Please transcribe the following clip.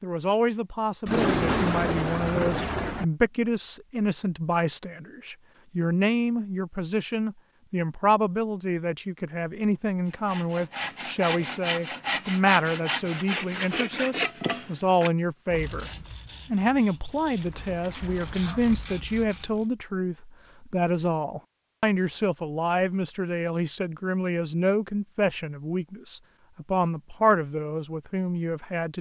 There was always the possibility that you might be one of those ubiquitous innocent bystanders. Your name, your position, the improbability that you could have anything in common with, shall we say, the matter that so deeply interests us, was all in your favor. And having applied the test, we are convinced that you have told the truth. That is all. Find yourself alive, Mr. Dale, he said grimly, as no confession of weakness upon the part of those with whom you have had to